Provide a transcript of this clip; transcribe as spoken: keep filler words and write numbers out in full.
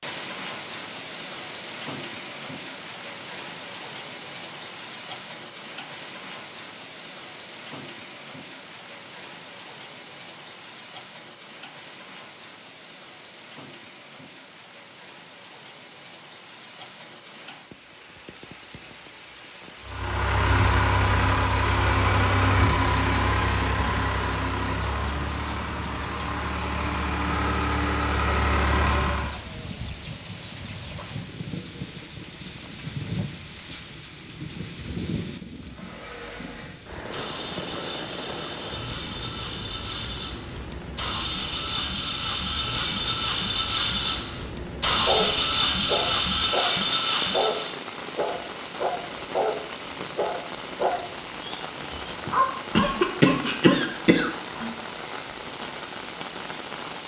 (no speech)